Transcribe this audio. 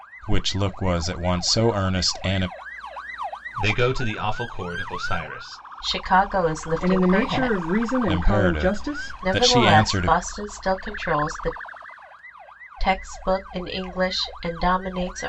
which look was at once so earnest and... They go to the awful court of Osiris. Chicago is lifting and in the nature head. Of reason and common justice, that she answered. Boston still controls the textbook in English and dominates